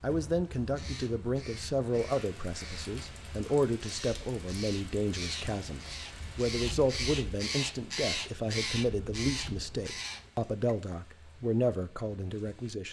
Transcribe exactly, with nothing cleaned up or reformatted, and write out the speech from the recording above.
I was then conducted to the brink of several other precipices and ordered to step over many dangerous chasms, where the result would have been instant death if I had committed the least mistake. Apadeldoc were never called into requisition.